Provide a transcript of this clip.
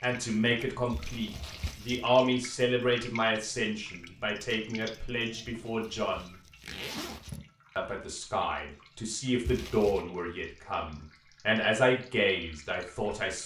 and to make it complete, the army celebrated my ascension by taking a pledge before John, up at the sky to see if the dawn were yet come. And as I gazed, I thought I